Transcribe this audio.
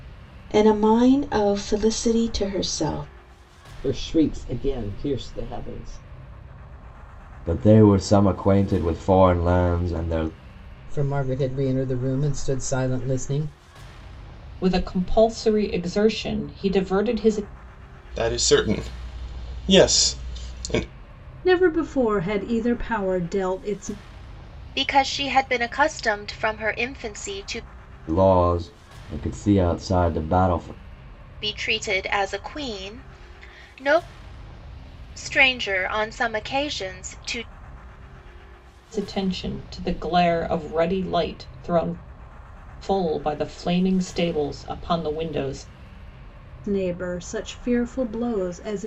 and a mind of felicity to herself. Her shrieks again pierced the heavens. But they were some acquainted with foreign lands, and their... For Margaret had re-entered the room and stood silent, listening. With a compulsory exertion, he diverted his... That is certain. Yes, and... Never before had either power dealt its... Because she had been accustomed from her infancy to... laws, and could see outside the battlefield. Be treated as a queen. No stranger on some occasions to... attention to the glare of ruddy light thrown full by the flaming stables upon the windows. Neighbor such fearful blows as